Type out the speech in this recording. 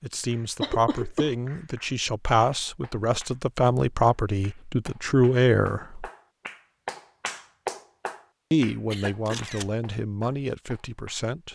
it seems the proper thing that she shall pass with the rest of the family property to the true heir. When they wanted to lend him money at 50%,